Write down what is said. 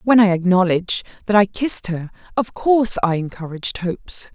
When I acknowledge that I kissed her, of course I encouraged hopes.